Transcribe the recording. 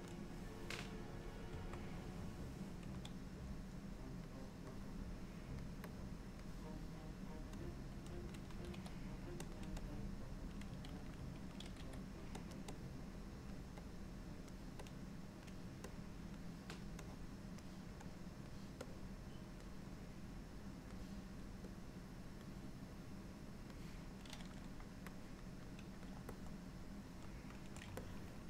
(no speech)